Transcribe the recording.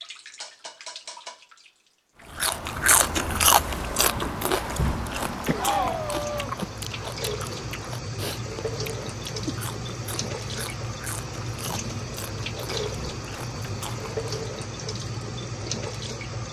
(no speech)